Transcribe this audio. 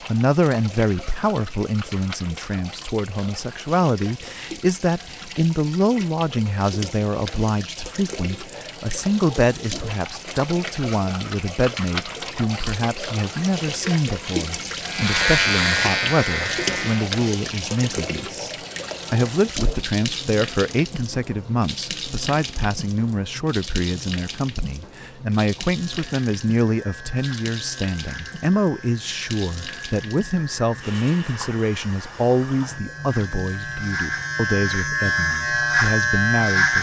Another and very powerful influence in tramps toward homosexuality is that in the low lodging houses they are obliged to frequent, a single bed is perhaps doubled to one with a bedmate whom perhaps he has never seen before, and especially in hot weather, when the rule is nakedness. I have lived with the tramps there for 8 consecutive months, besides passing numerous shorter periods in their company, and my acquaintance with them is nearly of 10 years' standing. M.O. is sure that with himself the main consideration was always the other boy's beauty. Days with Edmund, who has been married for